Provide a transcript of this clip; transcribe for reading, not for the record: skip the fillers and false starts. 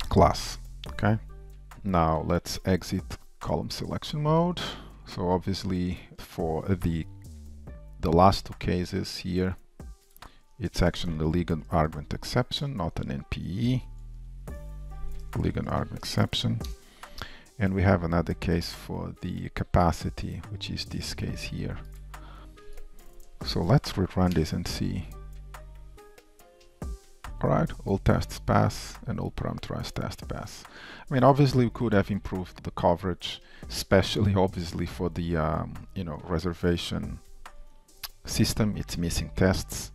class. Okay, now let's exit column selection mode. So obviously for the last two cases here, it's actually the legal argument exception, not an NPE. Legal argument exception. And we have another case for the capacity, which is this case here. So let's rerun this and see. Alright, all tests pass and all parameterized tests pass. I mean, obviously we could have improved the coverage, especially obviously for the reservation system. It's missing tests.